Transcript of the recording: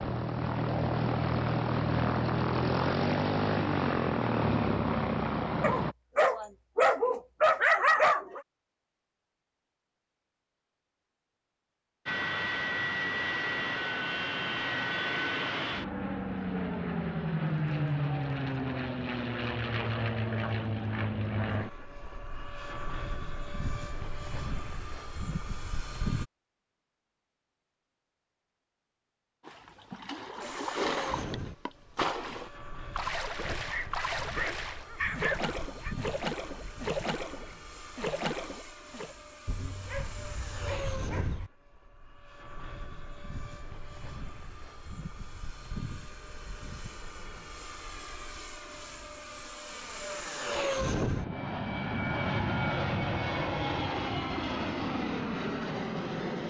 (no speech)